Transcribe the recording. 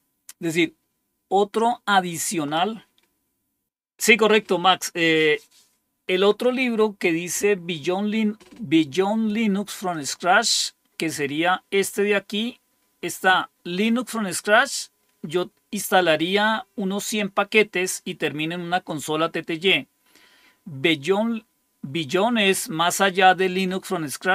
Es decir, otro adicional. Sí, correcto, Max. El otro libro que dice Beyond Linux from Scratch, que sería este de aquí, está Linux from Scratch. Yo instalaría unos 100 paquetes y termino en una consola TTY. Beyond es más allá de Linux from Scratch.